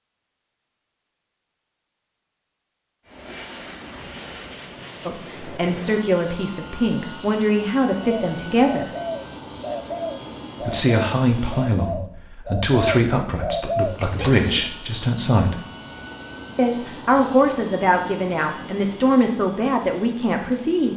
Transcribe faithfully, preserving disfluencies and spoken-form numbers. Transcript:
And circular piece of pink, wondering how to fit them together. You'd see a high pylon and two or three uprights that looked like a bridge just outside. Yes, our horse is about given out, and the storm is so bad that we can't proceed.